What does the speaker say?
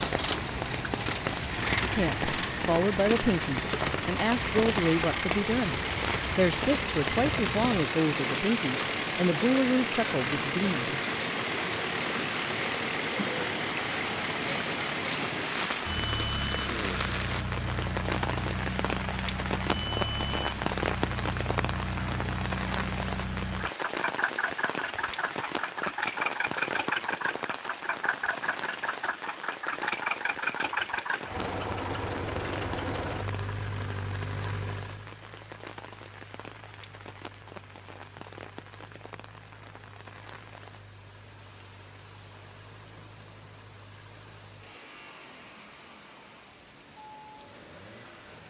Camp, followed by the Pinkies, and asked Rosalie what could be done. Their sticks were twice as long as those of the Pinkies, and the Boolooroo chuckled with glee.